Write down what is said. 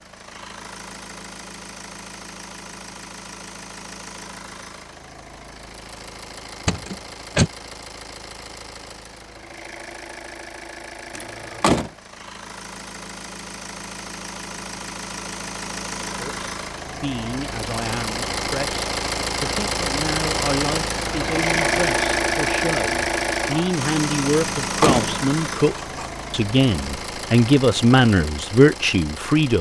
Being, as I am, dressed, to think that now our life is only dress for show. Mean handiwork of craftsmen cook again, and give us manners, virtue, freedom.